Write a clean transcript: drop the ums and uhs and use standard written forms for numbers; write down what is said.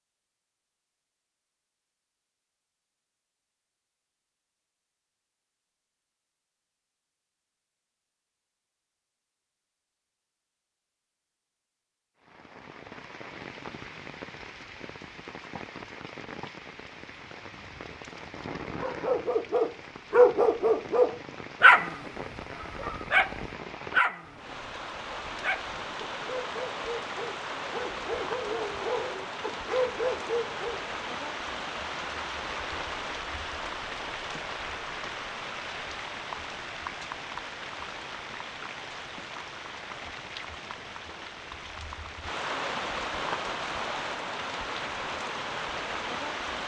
(no speech)